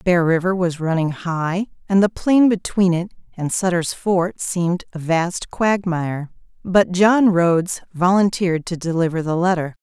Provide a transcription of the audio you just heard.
Bear River was running high, and the plain between it and Sutter's Fort seemed a vast quagmire. But John Rhodes volunteered to deliver the letter.